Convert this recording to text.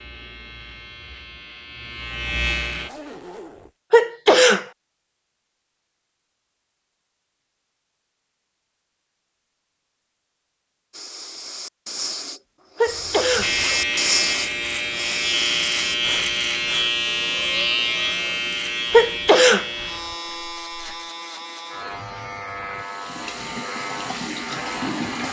(no speech)